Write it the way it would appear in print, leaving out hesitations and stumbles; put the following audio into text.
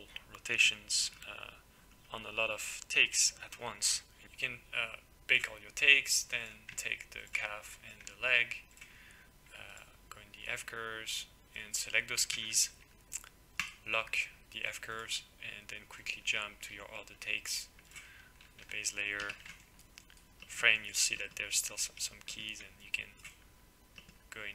rotations on a lot of takes at once. You can bake all your takes, then take the calf and the leg, go in the F-curves and select those keys, lock the F-curves, and then quickly jump to your other takes. The base layer frame, you see that there's still some keys, and you can go in